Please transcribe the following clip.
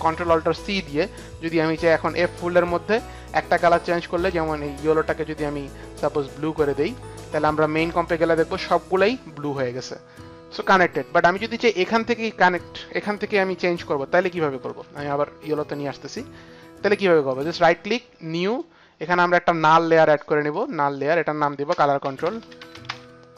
Ctrl-Alt-C দিয়ে যদি আমি চাই এখন F ফুলের মধ্যে একটা কালার চেঞ্জ করলে, যেমন এই ইয়েলোটাকে যদি আমি সাপোজ ব্লু করে দেই, তাহলে আমরা মেইন কম্পে গেলে দেখবো সবগুলাই ব্লু হয়ে গেছে। So connected. বাট আমি যদি চাই এখান থেকে আমি চেঞ্জ করবো, তাহলে কিভাবে করবো? আমি আবার ইয়েলোতে নিয়ে আসতেছি, তাহলে কিভাবে করবো? জাস্ট রাইট ক্লিক, নিউ, এখানে আমরা একটা নাল লেয়ার অ্যাড করে নেব। নাল লেয়ার, এটার নাম দিব কালার কন্ট্রোল।